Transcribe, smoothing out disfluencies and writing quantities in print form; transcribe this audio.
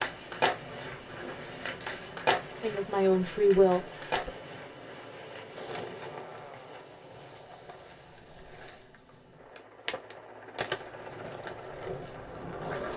thing of my own free will.